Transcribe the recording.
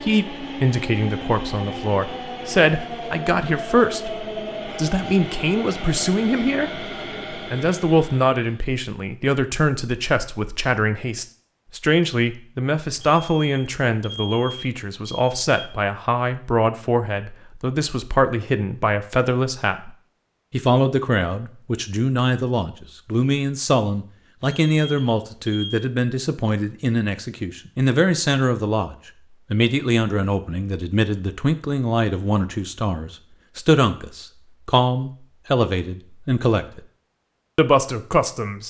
He, indicating the corpse on the floor, said, "I got here first. Does that mean Cain was pursuing him here?" And as the wolf nodded impatiently, the other turned to the chest with chattering haste. Strangely, the Mephistophelian trend of the lower features was offset by a high, broad forehead, though this was partly hidden by a featherless hat. He followed the crowd, which drew nigh the lodges, gloomy and sullen, like any other multitude that had been disappointed in an execution. In the very center of the lodge, immediately under an opening that admitted the twinkling light of 1 or 2 stars, stood Uncas, calm, elevated, and collected. "The Buster Customs,"